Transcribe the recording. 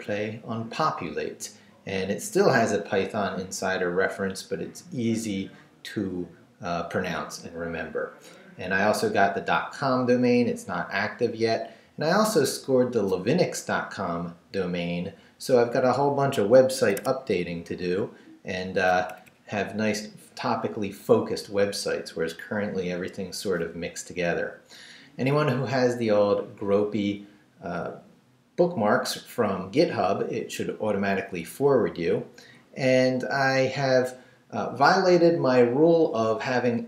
play on populate. And it still has a Python insider reference, but it's easy to pronounce and remember. And I also got the .com domain. It's not active yet. And I also scored the Levinix.com domain. So I've got a whole bunch of website updating to do and have nice topically focused websites, whereas currently everything's sort of mixed together. Anyone who has the old Gropey bookmarks from GitHub, it should automatically forward you. And I have violated my rule of having